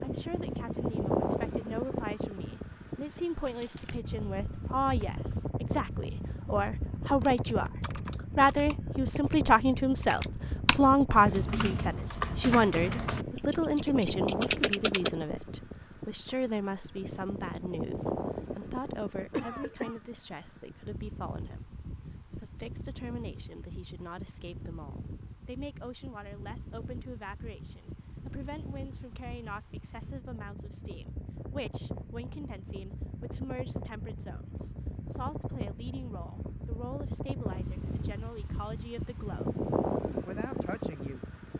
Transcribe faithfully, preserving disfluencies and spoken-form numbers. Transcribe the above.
I'm sure that Captain Nemo expected no replies from me, and it seemed pointless to pitch in with "Ah, yes," "Exactly," or "How right you are." Rather, he was simply talking to himself, with long pauses between sentences. She wondered, with little intermission, what could be the reason of it, was sure there must be some bad news, and thought over every kind of distress that could have befallen him, with a fixed determination that he should not escape them all. They make ocean water less open to evaporation, and prevent winds from carrying off excessive amounts of steam, which, when condensing, would submerge the temperate zones. Salts play a leading role, the role of stabilizer for the general ecology of the globe. Without touching you,